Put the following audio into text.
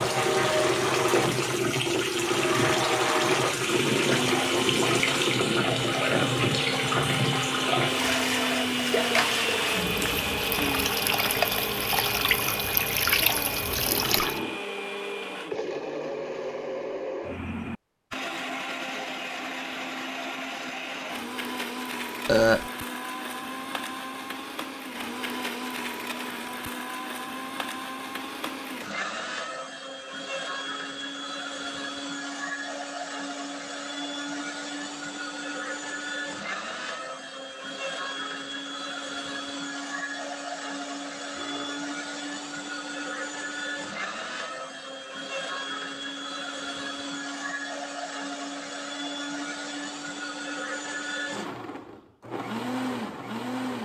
(no speech)